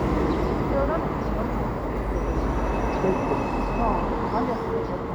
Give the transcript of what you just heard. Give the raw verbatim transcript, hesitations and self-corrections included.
(no speech)